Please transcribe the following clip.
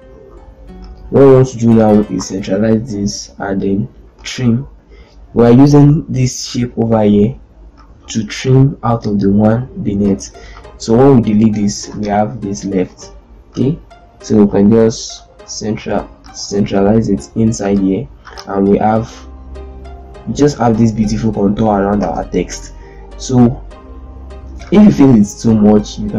What we want to do now is centralize this and then trim. We are using this shape over here to trim out of the one beneath. So when we delete this, we have this left. Okay, so we can just centralize it inside here, and we just have this beautiful contour around our text. So if you feel it's too much, you can